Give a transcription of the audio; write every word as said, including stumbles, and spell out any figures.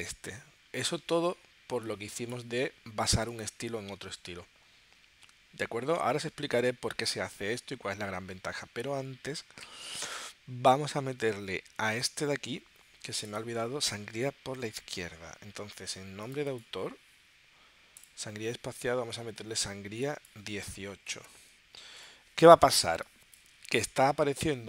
este. Eso todo por lo que hicimos de basar un estilo en otro estilo. ¿De acuerdo? Ahora os explicaré por qué se hace esto y cuál es la gran ventaja. Pero antes vamos a meterle a este de aquí, que se me ha olvidado, sangría por la izquierda. Entonces, en nombre de autor, sangría espaciado, vamos a meterle sangría dieciocho. ¿Qué va a pasar? Que está apareciendo